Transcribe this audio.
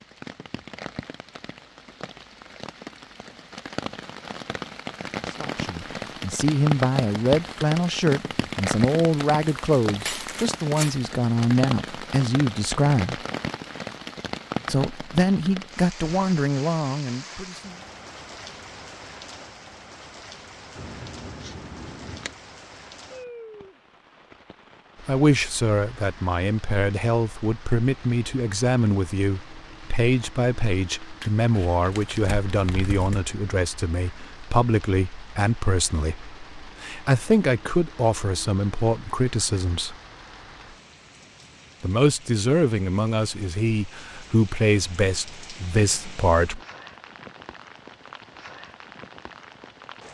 And see him buy a red flannel shirt and some old ragged clothes, just the ones he's got on now, as you've described. So then he got to wandering along, and pretty soon... I wish, sir, that my impaired health would permit me to examine with you, page by page, the memoir which you have done me the honor to address to me, publicly and personally. I think I could offer some important criticisms. The most deserving among us is he who plays best this part.